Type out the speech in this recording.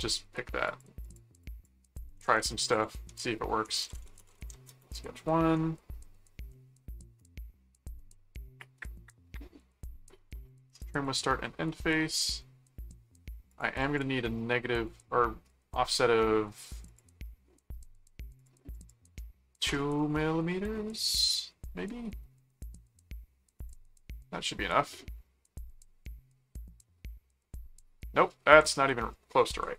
just pick that. Try some stuff, see if it works. Sketch 1. Trim with start and end face. I am going to need a negative or offset of 2 millimeters, maybe? That should be enough. Nope, that's not even close to right.